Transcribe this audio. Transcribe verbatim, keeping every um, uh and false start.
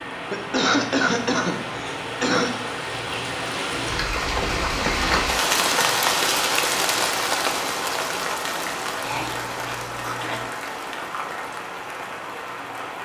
(no speech)